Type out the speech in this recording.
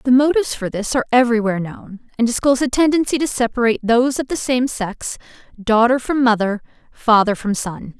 The motives for this are everywhere known and disclose a tendency to separate those of the same sex, daughter from mother, father from son.